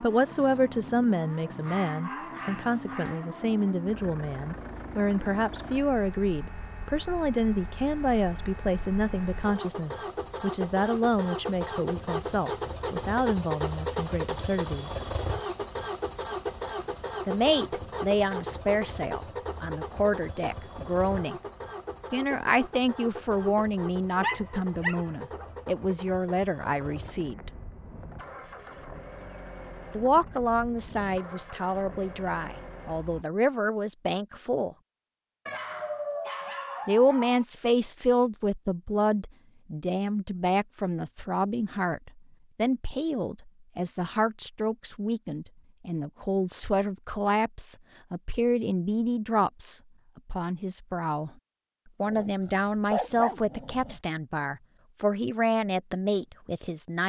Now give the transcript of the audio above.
But whatsoever to some men makes a man, and consequently the same individual man, wherein perhaps few are agreed, personal identity can by us be placed in nothing but consciousness, which is that alone which makes what we call self, without involving us in great absurdities. The mate lay on a spare sail on the quarter deck, groaning. "Skinner, I thank you for warning me not to come to Muna. It was your letter I received." The walk along the side was tolerably dry, although the river was bank full. The old man's face filled with the blood dammed back from the throbbing heart, then paled as the heart-strokes weakened, and the cold sweat of collapse appeared in beady drops upon his brow. One of them down myself with a capstan bar, for he ran at the mate with his knife.